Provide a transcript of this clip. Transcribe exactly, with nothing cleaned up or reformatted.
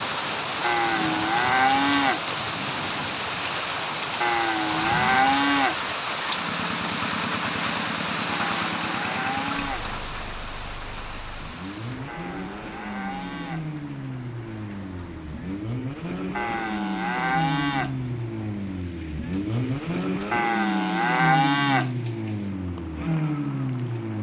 (no speech)